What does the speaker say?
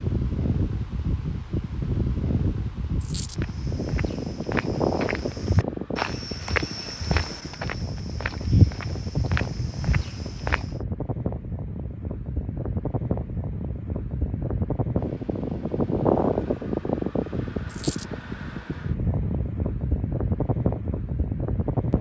(no speech)